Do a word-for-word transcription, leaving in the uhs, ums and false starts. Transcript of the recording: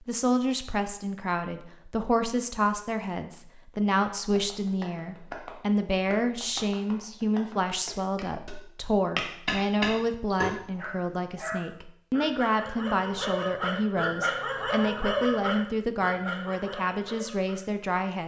The soldiers pressed and crowded, the horses tossed their heads, the knout swished in the air, and the bare, shamed human flesh swelled up, tore, ran over with blood, and curled like a snake. Then they grabbed him by the shoulder and he rose, and they quickly led him through the garden where the cabbages raised their dry heads.